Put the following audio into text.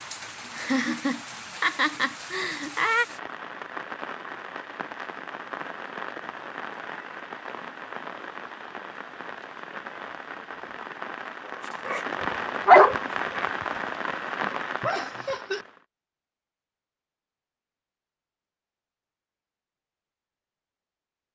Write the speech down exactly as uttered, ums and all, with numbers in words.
(no speech)